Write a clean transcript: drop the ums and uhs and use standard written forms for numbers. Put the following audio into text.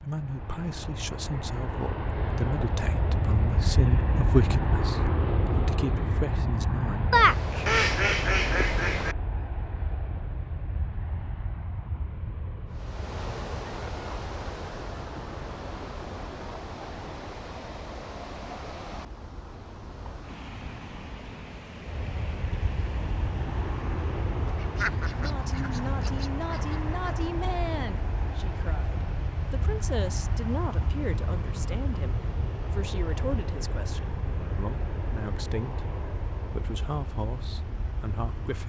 A man who piously shuts himself up to meditate upon the sin of wickedness, and to keep it fresh in his mind. Naughty, naughty, naughty man, she cried. The princess did not appear to understand him, for she retorted his question. Now extinct, which was half horse and half griffin.